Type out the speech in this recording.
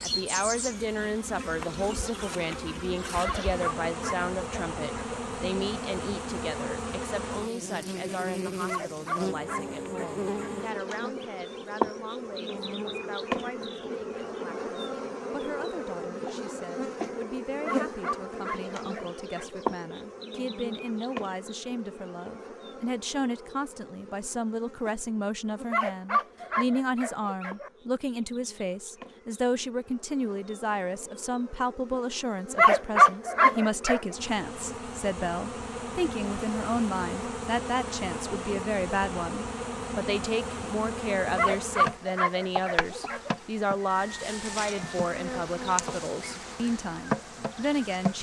At the hours of dinner and supper, the whole Syphilgranti being called together by the sound of trumpet, they meet and eat together, except only such as are in the hospitals or lie sick at home. She had a round head, rather long legs, and was about twice as big as Black. But her other daughter, she said, would be very happy to accompany her uncle to Guestwick Manor. She had been in no wise ashamed of her love, and had shown it constantly by some little caressing motion of her hand, leaning on his arm, looking into his face, as though she were continually desirous of some palpable assurance of his presence. He must take his chance, said Belle, thinking within her own mind that that chance would be a very bad one. But they take more care of their sick than of any others. These are lodged and provided for in public hospitals. Meantime, then again,